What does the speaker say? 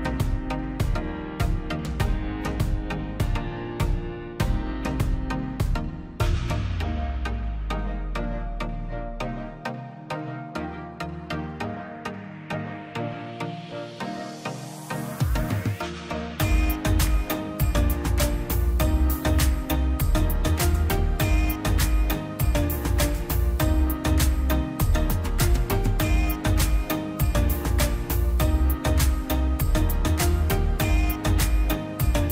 (no speech)